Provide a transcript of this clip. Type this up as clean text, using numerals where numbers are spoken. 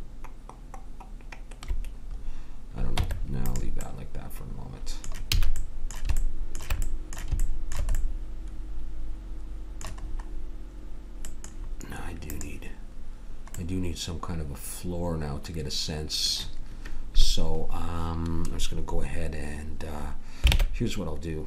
I don't know. No, I'll leave that like that for a moment. Now I do need some kind of a floor now to get a sense. So I'm just going to go ahead and here's what I'll do.